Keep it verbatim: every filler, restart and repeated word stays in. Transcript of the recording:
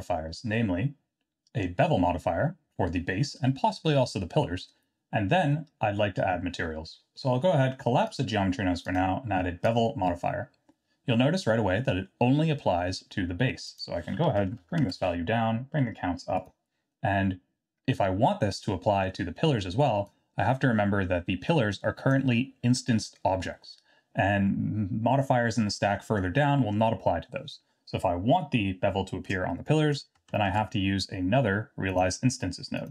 modifiers, namely a bevel modifier for the base and possibly also the pillars. And then I'd like to add materials. So I'll go ahead, collapse the geometry nodes for now, and add a bevel modifier. You'll notice right away that it only applies to the base. So I can go ahead, bring this value down, bring the counts up. And if I want this to apply to the pillars as well, I have to remember that the pillars are currently instanced objects, and modifiers in the stack further down will not apply to those. So if I want the bevel to appear on the pillars, then I have to use another realize instances node.